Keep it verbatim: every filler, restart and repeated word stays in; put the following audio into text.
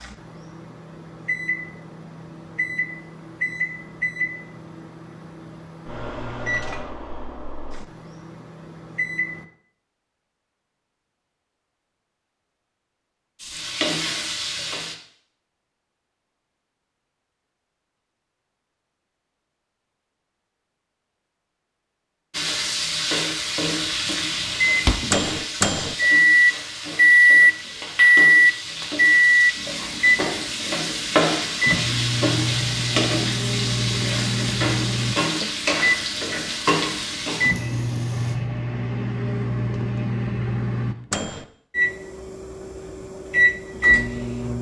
(no speech)